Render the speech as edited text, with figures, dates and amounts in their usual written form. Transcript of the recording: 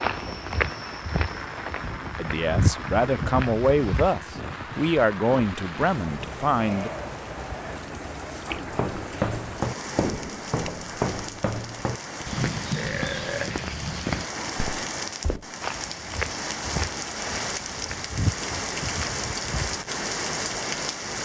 Elias, rather come away with us. We are going to Bremen to find...